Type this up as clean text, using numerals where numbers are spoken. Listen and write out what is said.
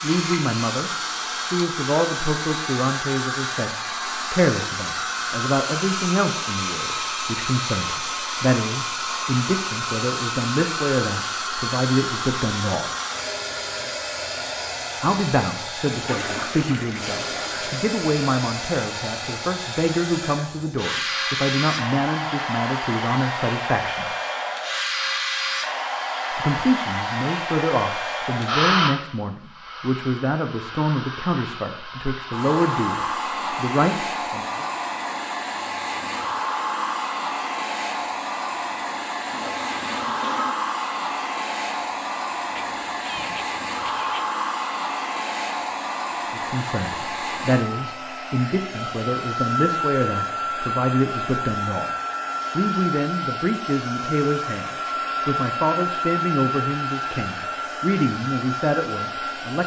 Usually my mother. She used of all the postal curantes of her sex, careless about it, as about everything else in the world which concerned her. That is, indifferent whether it was done this way or that, provided it was but done at all. "I'll be bound," said the salesman, speaking to himself, "to give away my Montero cap to the first beggar who comes to the door, if I do not manage this matter to his honor's satisfaction." The completion was no further off than the very next morning, which was that of the storm of the counterscarp betwixt the lower Doubs, the right and which concerned her. That is, indifferent whether it was done this way or that, provided it was but done at all. Leave we then the breeches in the tailor's hands, with my father standing over him with his cane, reading him as he sat at work,